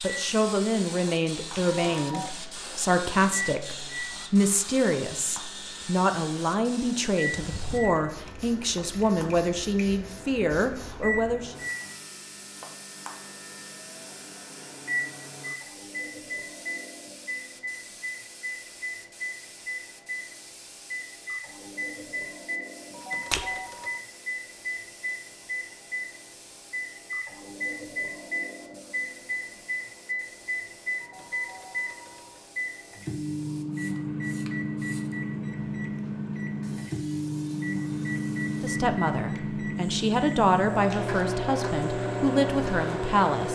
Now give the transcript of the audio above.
But Chauvelin remained urbane, sarcastic, mysterious. Not a line betrayed to the poor, anxious woman whether she need fear or whether she... stepmother, and she had a daughter by her first husband who lived with her in the palace.